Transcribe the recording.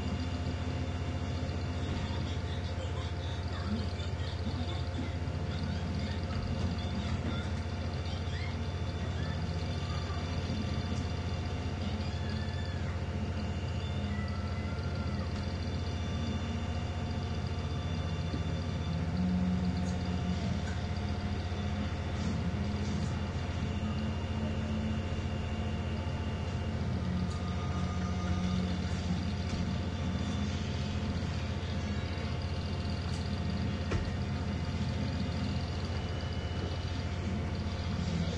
(no speech)